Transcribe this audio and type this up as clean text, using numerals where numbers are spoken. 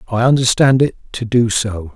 I understand it to do so.